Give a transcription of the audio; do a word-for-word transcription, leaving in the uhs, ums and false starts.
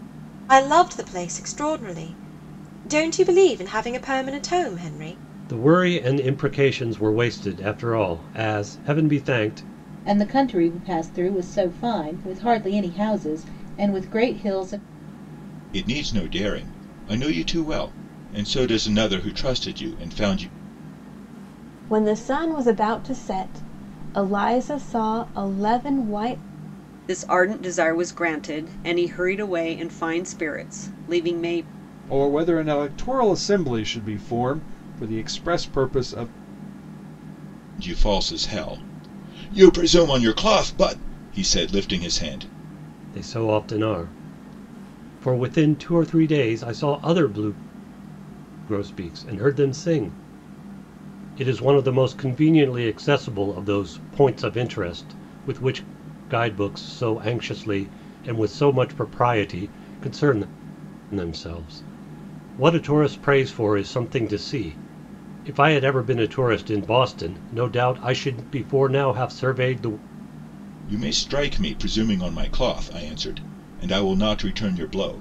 I loved the place extraordinarily. Don't you believe in having a permanent home, Henry?" The worry and imprecations were wasted, after all, as, heaven be thanked, and the country we passed through was so fine, with hardly any houses, and with great hills and... "It needs no daring. I know you too well, and so does another who trusted you and found you." When the sun was about to set, Eliza saw eleven white... This ardent desire was granted, and he hurried away in fine spirits, leaving May... or whether an electoral assembly should be formed for the express purpose of... "You false as hell. You presume on your cloth, but..." he said, lifting his hand. They so often are. For within two or three days I saw other blue grosbeaks and heard them sing. It is one of the most conveniently accessible of those points of interest with which guidebooks so anxiously and with so much propriety concern themselves. What a tourist prays for is something to see. If I had ever been a tourist in Boston, no doubt I should before now have surveyed the... "You may strike me presuming on my cloth," I answered, "and I will not return your blow.